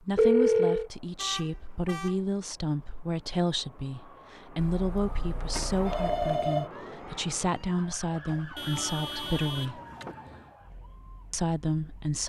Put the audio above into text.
Nothing was left to each sheep but a wee little stump where a tail should be, and little Bo Peep was so heartbroken that she sat down beside them and sobbed bitterly.